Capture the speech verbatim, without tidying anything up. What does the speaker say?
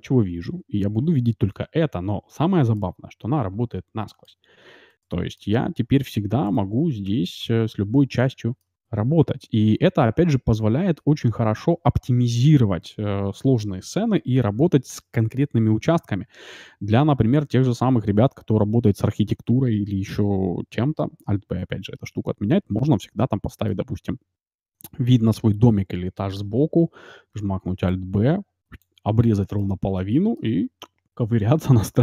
чего вижу, и я буду видеть только это, но самое забавное, что она работает насквозь. То есть я теперь всегда могу здесь с любой частью работать. И это, опять же, позволяет очень хорошо оптимизировать э, сложные сцены и работать с конкретными участками. Для, например, тех же самых ребят, кто работает с архитектурой или еще чем-то, Alt-P, опять же, эта штука отменяет, можно всегда там поставить, допустим, вид на свой домик или этаж сбоку, жмакнуть Alt-B, обрезать ровно половину и ковыряться на